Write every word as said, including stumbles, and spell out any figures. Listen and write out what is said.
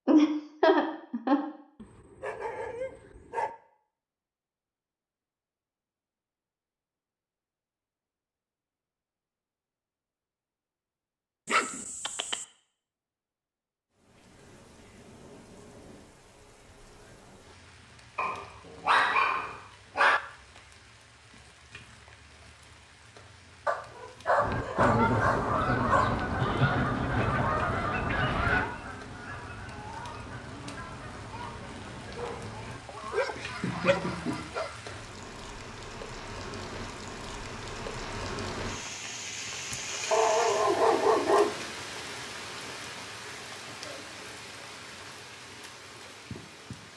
(no speech)